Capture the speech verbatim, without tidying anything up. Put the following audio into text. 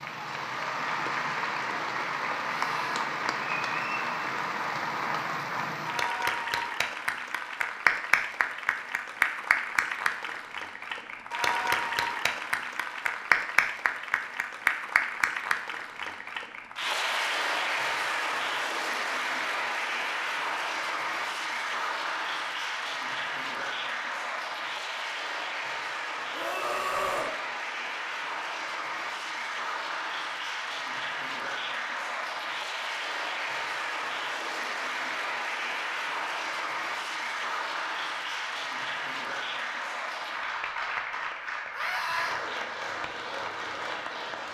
(no speech)